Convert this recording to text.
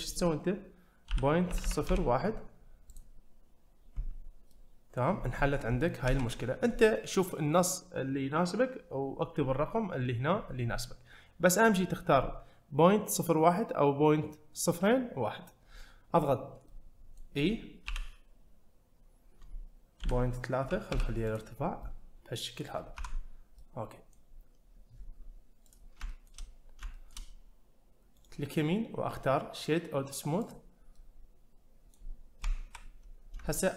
ايش تسوي انت؟ 0.01. تمام، انحلت عندك هاي المشكله. انت شوف النص اللي يناسبك واكتب الرقم اللي هنا اللي يناسبك، بس اهم شيء تختار 0.01 او 0.01. اضغط اي 0.3 خليها الارتفاع بهالشكل هذا. اوكي، كليك يمين واختار شيد او سموث. هسه